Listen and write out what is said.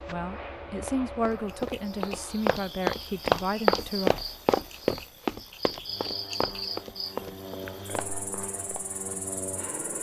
Well, it seems Warrigal took it into his semi-barbaric head to ride into Turon.